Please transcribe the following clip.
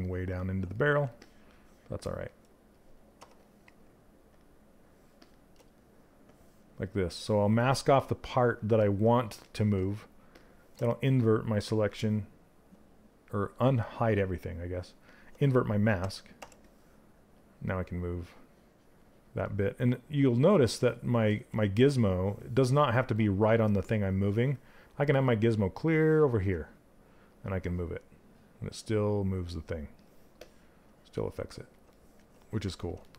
way down into the barrel. That's all right. Like this. So I'll mask off the part that I want to move. Then I'll invert my selection, or unhide everything, I guess. Invert my mask. Now I can move that bit. And you'll notice that my gizmo does not have to be right on the thing I'm moving. I can have my gizmo clear over here, and I can move it. And it still moves the thing. Still affects it, which is cool.